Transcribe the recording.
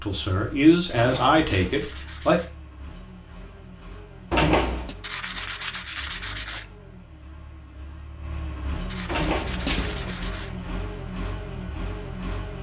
Sir, is, as I take it, like...